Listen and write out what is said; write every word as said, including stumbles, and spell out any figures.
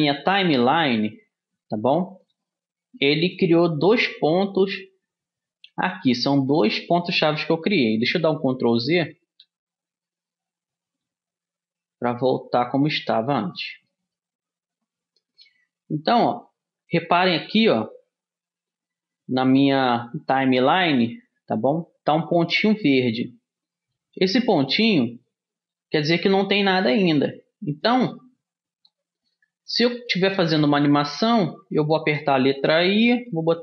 minha timeline, tá bom? Ele criou dois pontos aqui, são dois pontos chaves que eu criei. Deixa eu dar um control Z para voltar como estava antes. Então, ó, reparem aqui, ó, na minha timeline, tá bom? Tá um pontinho verde. Esse pontinho quer dizer que não tem nada ainda. Então, se eu estiver fazendo uma animação, eu vou apertar a letra I, vou botar